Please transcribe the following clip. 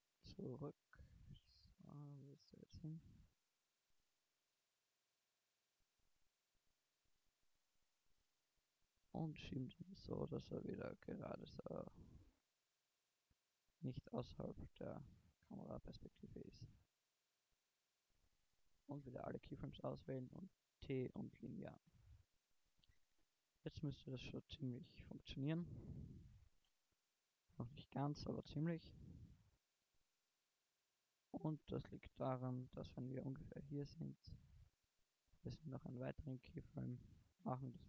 Zurück. So, wo bist du jetzt hin? Und schieben ihn so, dass er wieder gerade so nicht außerhalb der Kameraperspektive ist. Und wieder alle Keyframes auswählen und T und linear. Jetzt müsste das schon ziemlich funktionieren. Noch nicht ganz, aber ziemlich. Und das liegt daran, dass wenn wir ungefähr hier sind, müssen wir noch einen weiteren Keyframe machen. Das